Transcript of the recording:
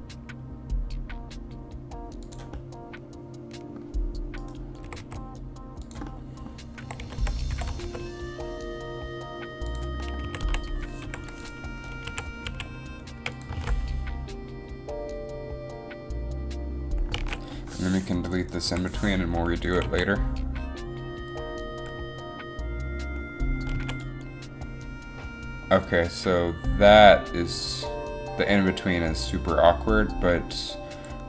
And then we can delete this in between and we'll redo it later. Okay, so that is, the in-between is super awkward, but